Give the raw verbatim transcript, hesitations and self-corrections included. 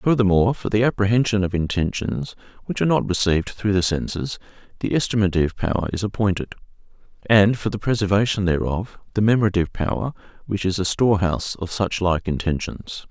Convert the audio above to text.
Furthermore, for the apprehension of intentions which are not received through the senses, the estimative power is appointed. And for the preservation thereof, the memorative power, which is a storehouse of such like intentions.